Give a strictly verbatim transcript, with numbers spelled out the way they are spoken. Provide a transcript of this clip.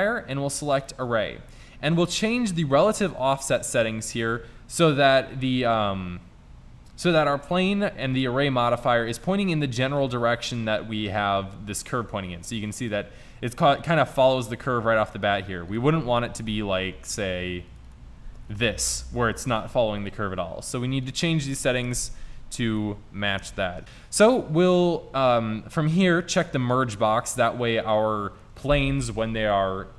and we'll select array. And we'll change the relative offset settings here so that the um, so that our plane and the array modifier is pointing in the general direction that we have this curve pointing in. So you can see that it kind of follows the curve right off the bat here. We wouldn't want it to be like, say, this, where it's not following the curve at all. So we need to change these settings to match that. So we'll, um, from here, check the merge box. That way our planes, when they are